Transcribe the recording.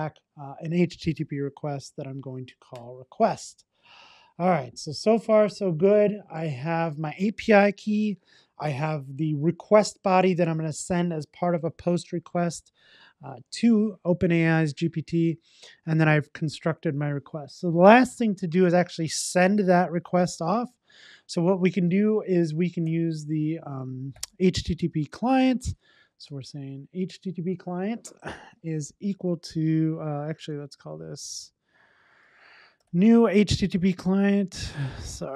an HTTP request that I'm going to call request. All right, so far so good. I have my API key. I have the request body that I'm going to send as part of a post request to OpenAI's GPT, and then I've constructed my request. So the last thing to do is actually send that request off. So what we can do is we can use the HTTP client. So we're saying HTTP client is equal to, actually let's call this new HTTP client. Sorry.